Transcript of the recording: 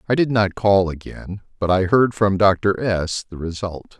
I did not call again, but I heard from Dr. S. the result.